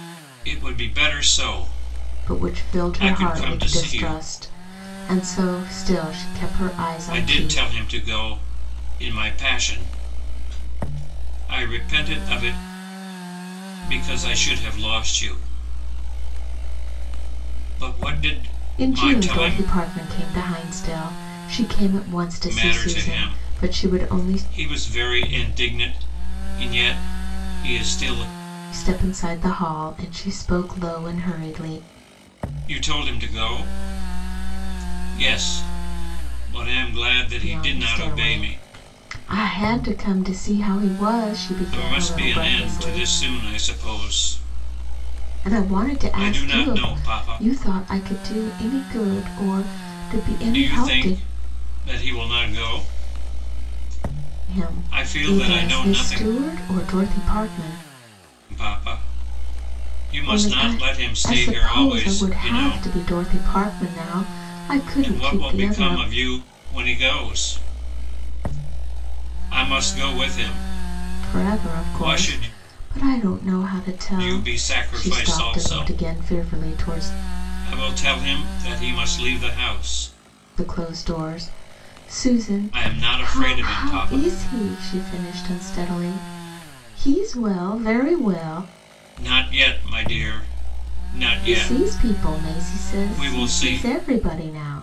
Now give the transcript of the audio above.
It would be better so. But which filled her heart with distrust, and so still she kept her eyes on Keith. I did tell him to go, in my passion. I repented of it because I should have lost you. But what did in June, Dorothy Parkman came to Hinesdale. She came at once to see Susan, but she would only... He was very indignant, and yet he is still... Step inside the hall, and she spoke low and hurriedly. You told him to go? Yes, but I am glad that he did not obey me. I had to come to see how he was, she began. There must be an end to this soon, I suppose. And I wanted to ask you. I do not know, Papa. You thought I could do any good or to be any help to... Do you think that he will not go? Him. I feel that I know nothing. Stewart or Dorothy Parkman? Papa, you must not let him stay here always, I would have to be Dorothy Parkman now. I couldn't keep the other. And what will become of you when he goes? I must go with him. Forever, of course. Why should you? But I don't know how to tell. You be sacrificed also. She stopped and looked again fearfully towards... I will tell him that he must leave the house. The closed doors. Susan... I am not afraid of him, Papa. How is he? She finished unsteadily. He's well, very well. Not yet, my dear. Not yet. He sees people, Maisie says. We will see. He sees everybody now.